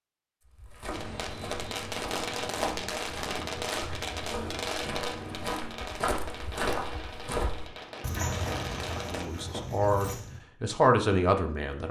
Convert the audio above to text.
It's hard as any other man that